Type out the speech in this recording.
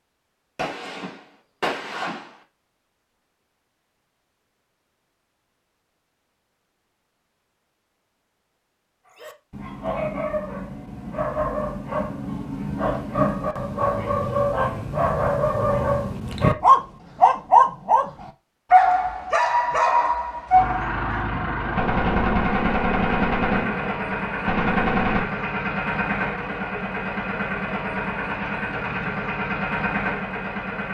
(no speech)